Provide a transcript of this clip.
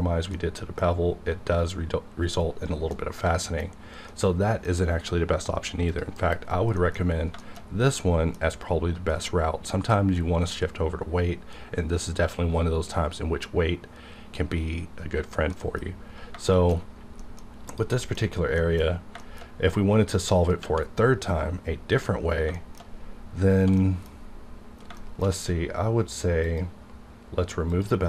we did to the bevel, it does result in a little bit of fastening. So that isn't actually the best option either. In fact, I would recommend this one as probably the best route. Sometimes you want to shift over to weight, and this is definitely one of those times in which weight can be a good friend for you. So with this particular area, if we wanted to solve it for a third time a different way, then let's see, I would say let's remove the bevel.